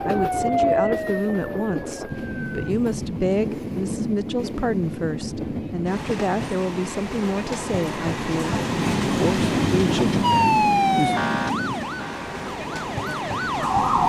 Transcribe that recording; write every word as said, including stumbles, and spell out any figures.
I would send you out of the room at once, but you must beg Missus Mitchell's pardon first, and after that there will be something more to say, I fear. Of course, do, Chicken Man.